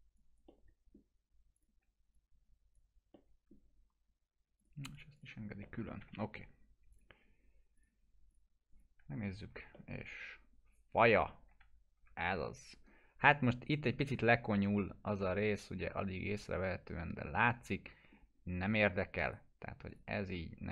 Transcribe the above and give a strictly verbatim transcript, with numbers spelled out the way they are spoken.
És ezt is engedi külön. Oké. Okay. Megnézzük. És faja. Ez az. Hát most itt egy picit lekonyul az a rész, ugye alig észrevehetően, de látszik. Nem érdekel. Tehát, hogy ez így